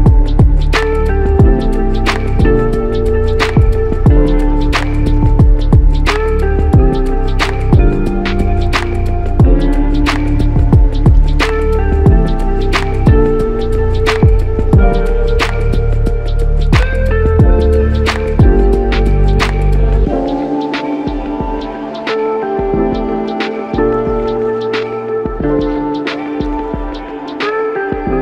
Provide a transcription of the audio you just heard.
(no speech)